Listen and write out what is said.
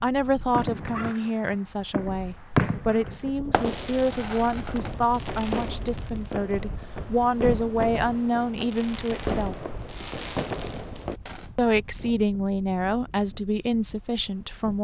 I never thought of coming here in such a way, but it seems the spirit of one whose thoughts are much disconcerted wanders away unknown even to itself, so exceedingly narrow as to be insufficient for mortals.